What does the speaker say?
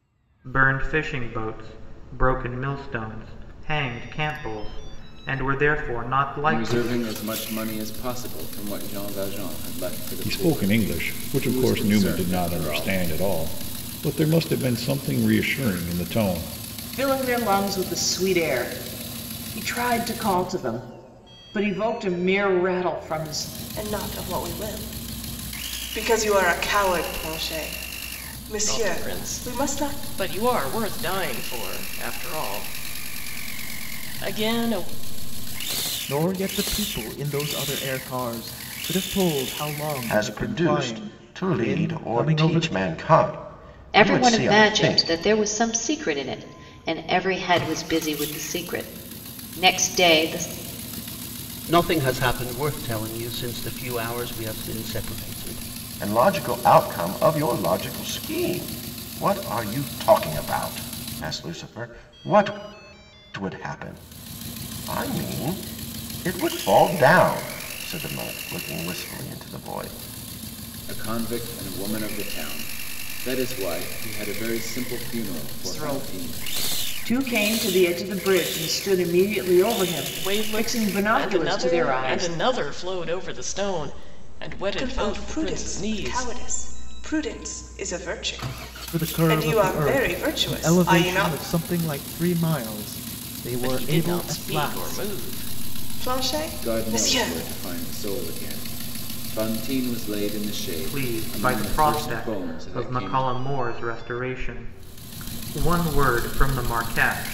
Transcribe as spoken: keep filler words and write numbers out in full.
burned fishing boats, broken millstones, hanged camp bulls, and were therefore not likely... Reserving as much money as possible from what Jean Valjean had left for the He poor. spoke in English, which of course Newman did not understand at all, but there must have been something reassuring in the tone. Filling their lungs with the sweet air, he tried to call to them, but evoked a mere rattle from his... And not of what we will. Because you are a coward, Planchet. Monsieur, oh, Prince. We must not... But you are worth dying for, after all. Again, a... Nor yet the people in those other air cars could have told how long... Has produced to lead or teach mankind. Everyone imagined that there was some secret in it, and every head was busy with the secret. Next day, the... Nothing has happened worth telling you since the few hours we have been separated. And logical outcome of your logical scheme. What are you talking about? Asked Lucifer. What would happen? I mean, it would fall down, said the monk, looking wistfully into the void. A convict and a woman of the town. That is why he had a very simple funeral for Fantine. Two came to the edge of the bridge and stood immediately over him, fixing binoculars another, to their eyes. And another flowed over the stone, and wetted both the prince's knees. Cowardice. Prudence is a virtue. For the curve and you of the are earth, very virtuous, an elevation are you not? Of something like three miles. They were but he able did not speak or move. Planchet? God knows Monsieur. Where to find the soul again. Fantine was laid in the shade, pleased by the prospect of Maccallum More's restoration. One word from the Marquess,